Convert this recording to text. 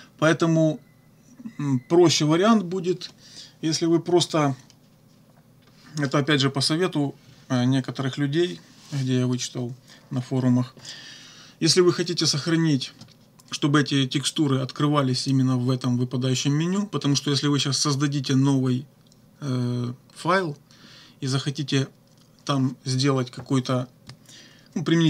Поэтому проще вариант будет, если вы просто, это опять же по совету некоторых людей, где я вычитал на форумах, если вы хотите сохранить, чтобы эти текстуры открывались именно в этом выпадающем меню, потому что если вы сейчас создадите новый файл и захотите там сделать какой-то, применить